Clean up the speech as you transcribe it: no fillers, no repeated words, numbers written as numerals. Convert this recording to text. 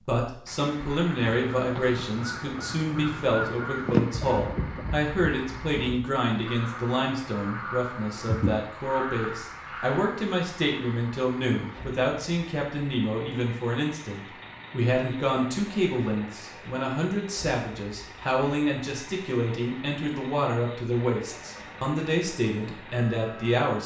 But some preliminary vibrations could soon be felt over the boat's hull. I heard its plating grind against the limestone roughness of that coral base. I worked in my stateroom until noon, without seeing Captain Nemo even for an instant. We hadn't gone 2 cable lengths when 100 savages, howling and gesticulating, entered the water up to their waists. On the day stated, and at the hour